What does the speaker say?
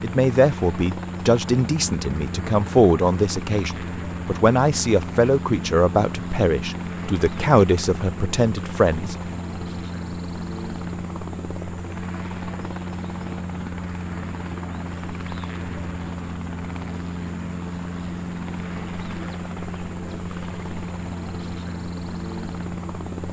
It may therefore be judged indecent in me to come forward on this occasion, but when I see a fellow creature about to perish through the cowardice of her pretended friends,